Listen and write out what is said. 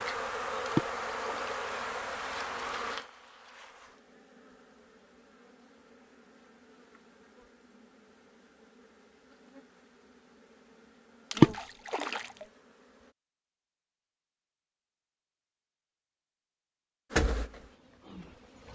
(no speech)